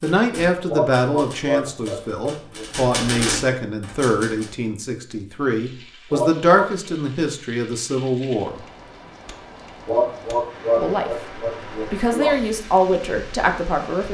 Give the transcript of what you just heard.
The night after the Battle of Chancellorsville, fought May 2nd and 3rd, 1863, was the darkest in the history of the Civil War. Life. Because they are used all winter to act the part of a